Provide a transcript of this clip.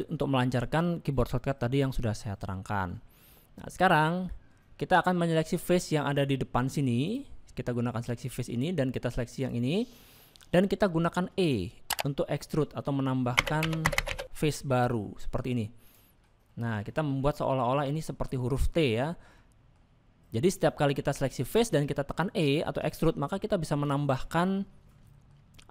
untuk melancarkan keyboard shortcut tadi yang sudah saya terangkan. Nah, sekarang kita akan menyeleksi face yang ada di depan sini. Kita gunakan seleksi face ini dan kita seleksi yang ini. Dan kita gunakan E untuk extrude atau menambahkan face baru seperti ini. Nah, kita membuat seolah-olah ini seperti huruf T ya. Jadi setiap kali kita seleksi face dan kita tekan E atau extrude, maka kita bisa menambahkan